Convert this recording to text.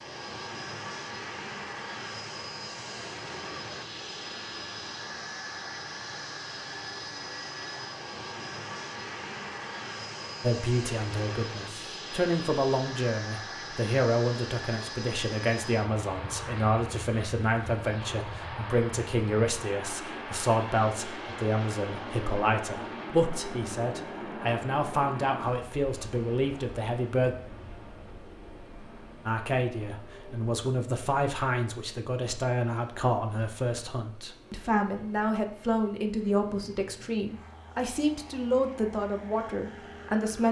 Their beauty and their goodness. Returning from a long journey, the hero undertook an expedition against the Amazons in order to finish the 9th adventure and bring to King Eurystheus the sword belt of the Amazon Hippolyta. But, he said, I have now found out how it feels to be relieved of the heavy burden in Arcadia, and was one of the 5 hinds which the goddess Diana had caught on her first hunt. Famine now had flown into the opposite extreme. I seemed to loathe the thought of water and the smell